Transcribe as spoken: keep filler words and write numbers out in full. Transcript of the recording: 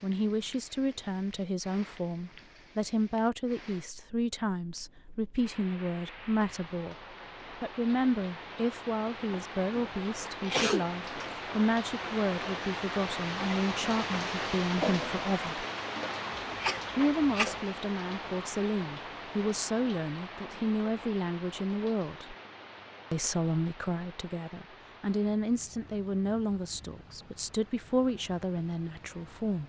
When he wishes to return to his own form, let him bow to the east three times, repeating the word Matabor. But remember, if while he is bird or beast he should laugh, the magic word would be forgotten and the enchantment would be on him forever. Near the mosque lived a man called Selim, who was so learned that he knew every language in the world. They solemnly cried together, and in an instant they were no longer storks, but stood before each other in their natural form.